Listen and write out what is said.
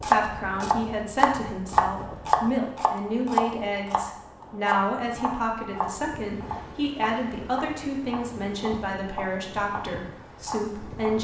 half-crown, he had said to himself, milk and new-laid eggs. Now, as he pocketed the second, he added the other 2 things mentioned by the parish doctor, soup and